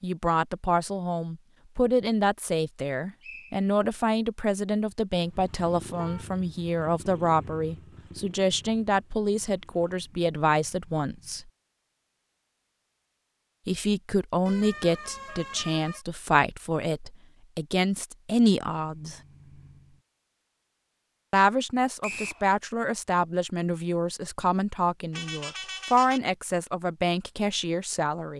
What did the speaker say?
You brought the parcel home, put it in that safe there, and notifying the president of the bank by telephone from here of the robbery, suggesting that police headquarters be advised at once. If he could only get the chance to fight for it against any odds. Lavishness of this bachelor establishment of yours is common talk in New York, far in excess of a bank cashier's salary.